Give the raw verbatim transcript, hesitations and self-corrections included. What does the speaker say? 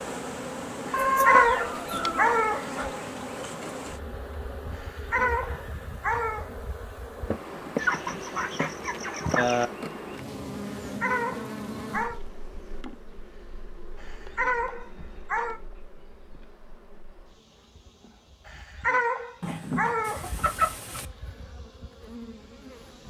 Uh,